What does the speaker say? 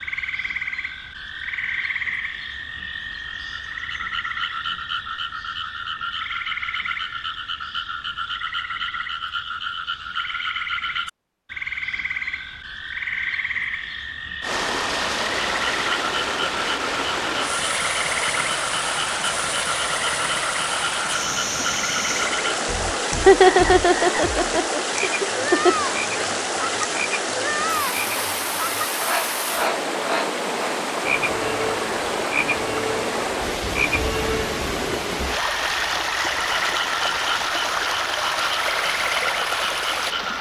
(no speech)